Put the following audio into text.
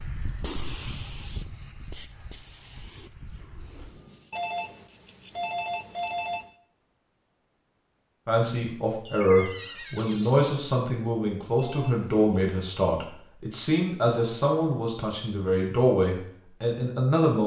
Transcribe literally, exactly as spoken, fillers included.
Fancy of error when the noise of something moving close to her door made her start. It seemed as if someone was touching the very doorway, and in another moment